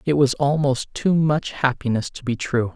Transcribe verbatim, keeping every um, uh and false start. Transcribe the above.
It was almost too much happiness to be true.